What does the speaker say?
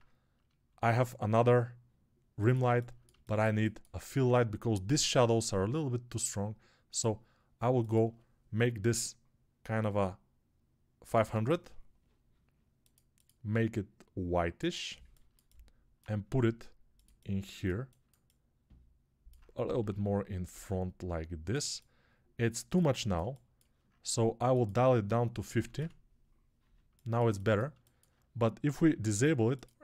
I have another rim light, but I need a fill light because these shadows are a little bit too strong. So I will go make this kind of a 500, make it whitish, and put it in here. A little bit more in front like this. It's too much now, so I will dial it down to 50. Now it's better. But if we disable it,